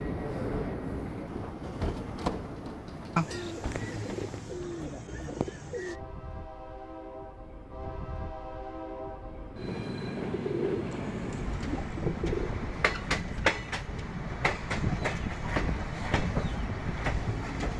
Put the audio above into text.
(no speech)